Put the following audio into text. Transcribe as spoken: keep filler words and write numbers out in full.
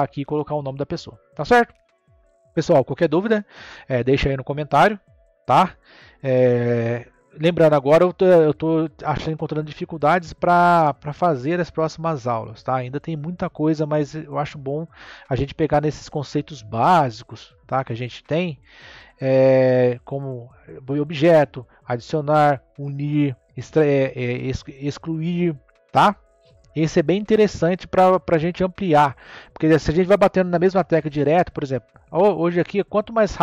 aqui e colocar o nome da pessoa, tá certo? Pessoal, qualquer dúvida, é, deixa aí no comentário, tá? É, lembrando, agora eu tô, eu tô achando, encontrando dificuldades para fazer as próximas aulas, tá? Ainda tem muita coisa, mas eu acho bom a gente pegar nesses conceitos básicos, tá? Que a gente tem, é, como objeto, adicionar, unir, extra, é, é, excluir, tá? Esse é bem interessante para a gente ampliar, porque se a gente vai batendo na mesma tecla direto, por exemplo, hoje aqui, quanto mais rápido